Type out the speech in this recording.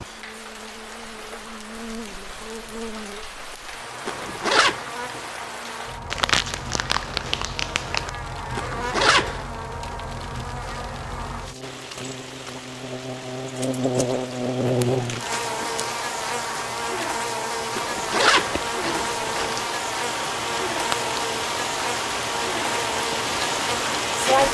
(no speech)